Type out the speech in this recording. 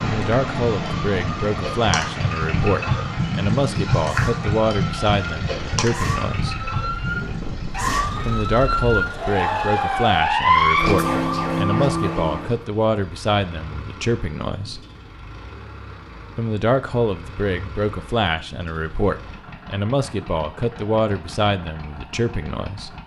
In the dark hull of the brig broke a flash and a report, and a musket ball hit the water beside them with a chirping noise. From the dark hull of the brig broke a flash and a report, and a musket ball cut the water beside them with a chirping noise. From the dark hull of the brig broke a flash and a report, and a musket ball cut the water beside them with a chirping noise.